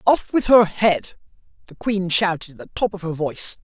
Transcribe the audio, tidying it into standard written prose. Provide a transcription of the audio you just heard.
"Off with her head!" the Queen shouted at the top of her voice.